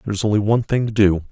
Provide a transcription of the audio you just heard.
There's only one thing to do.